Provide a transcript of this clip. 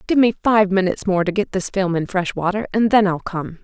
Give me 5 minutes more to get this film in fresh water, and then I'll come.